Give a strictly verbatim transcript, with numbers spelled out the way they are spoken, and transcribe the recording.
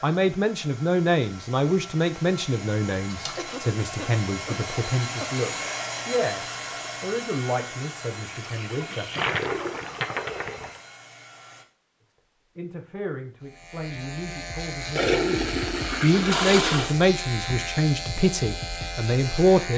I made mention of no names, and I wish to make mention of no names, said Mister Kenwigs with a portentous look. Yes, there is a likeness, said Mister Kenwigs, interfering to explain the immediate cause of his position. The indignation of the matrons was changed to pity, and they implored him